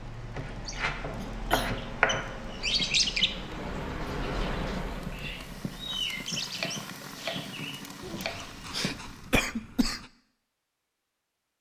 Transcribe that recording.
(no speech)